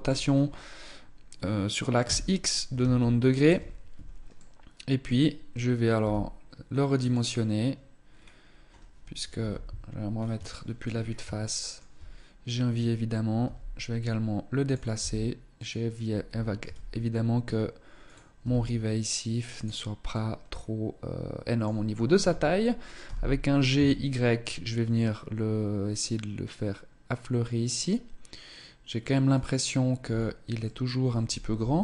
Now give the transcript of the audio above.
rotation sur l'axe X de 90 degrés. Et puis je vais alors le redimensionner, puisque je vais me remettre depuis la vue de face. J'ai envie évidemment, je vais également le déplacer. J'ai évidemment que mon rivet ici ne soit pas trop énorme au niveau de sa taille. Avec un GY, je vais venir essayer de le faire affleurer ici. J'ai quand même l'impression qu'il est toujours un petit peu grand.